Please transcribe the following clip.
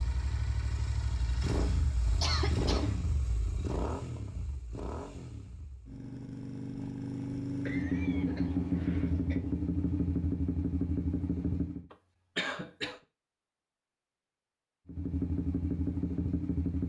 (no speech)